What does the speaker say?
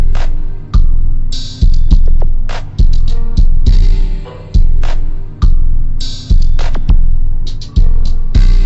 (no speech)